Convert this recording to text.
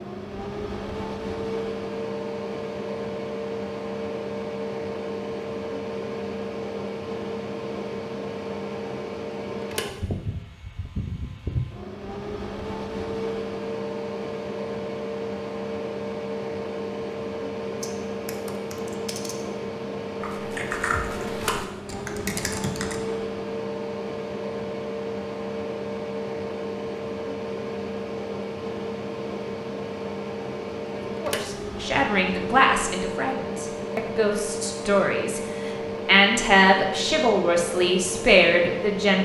Shattering glass into fragments. Ghost stories, and have chivalrously spared the gentle